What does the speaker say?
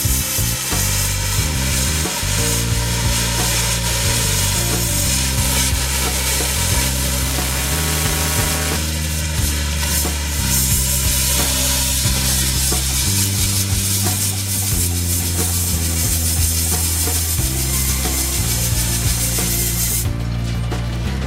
(no speech)